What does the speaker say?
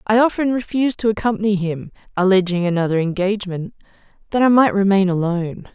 I often refused to accompany him, alleging another engagement, that I might remain alone.